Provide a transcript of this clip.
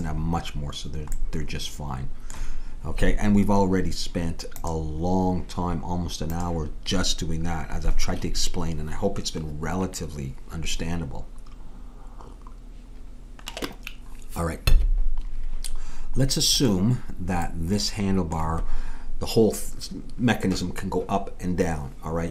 have much more, so they're just fine. Okay, and we've already spent a long time, almost an hour, just doing that, as I've tried to explain, and I hope it's been relatively understandable. All right, let's assume that this handlebar, the whole mechanism can go up and down. All right,